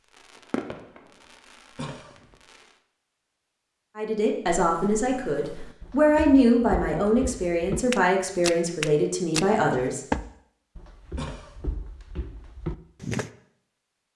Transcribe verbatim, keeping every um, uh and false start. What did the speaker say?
I did it as often as I could, where I knew by my own experience or by experience related to me by others